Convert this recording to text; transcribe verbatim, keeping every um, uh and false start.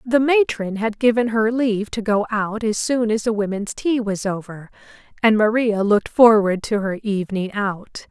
The matron had given her leave to go out as soon as the women's tea was over, and Maria looked forward to her evening out.